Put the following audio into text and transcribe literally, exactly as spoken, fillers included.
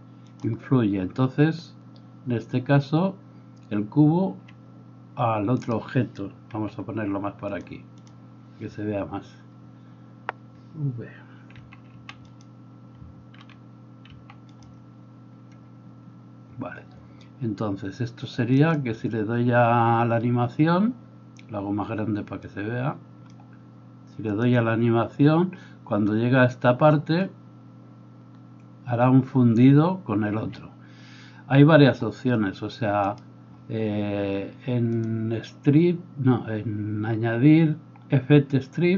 influye. Entonces, en este caso, el cubo al otro objeto. Vamos a ponerlo más por aquí, que se vea más. V. Vale. Entonces, esto sería que si le doy a la animación, lo hago más grande para que se vea. Si le doy a la animación, cuando llega a esta parte, hará un fundido con el otro. Hay varias opciones, o sea, eh, en strip, no, en añadir effect strip,